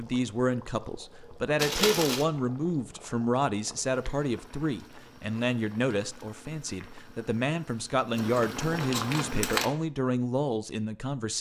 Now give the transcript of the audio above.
These were in couples, but at a table one removed from Roddy's sat a party of 3, and Lanyard noticed, or fancied, that the man from Scotland Yard turned his newspaper only during lulls in the conversation.